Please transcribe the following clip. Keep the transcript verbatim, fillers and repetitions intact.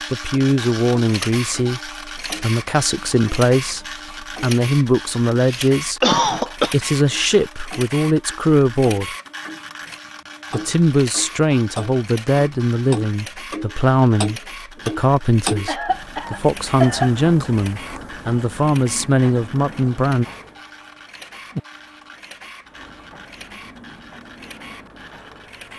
The pews are worn and greasy, and the cassocks in place, and the hymn books on the ledges. It is a ship with all its crew aboard. The timbers strain to hold the dead and the living, the ploughmen, the carpenters, the fox-hunting gentlemen, and the farmers smelling of mutton bran.